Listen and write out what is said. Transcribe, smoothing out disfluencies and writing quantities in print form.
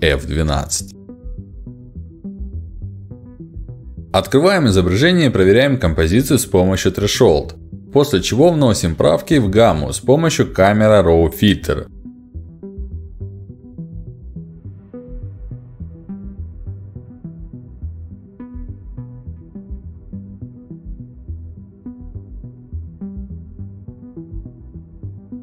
F12. Открываем изображение и проверяем композицию с помощью Threshold. После чего вносим правки в гамму с помощью Camera Raw Filter.